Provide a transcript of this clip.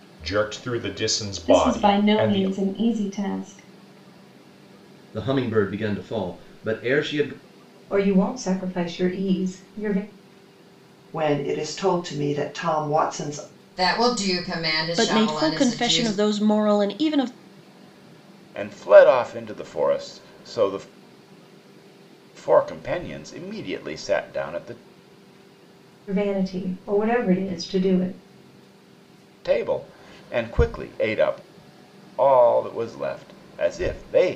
jerked through the Disan's body. This was by no means an easy task. The hummingbird began to fall, but ere she had... Or you won't sacrifice your ease. When it is told to me that Tom Watson's... That will do, Commander But made full confession of those moral and even of... And fled off into the forest, so the 4 companions immediately sat down at the... vanity, or whatever it is, to do it. ...table, and quickly ate up all that was left, as if they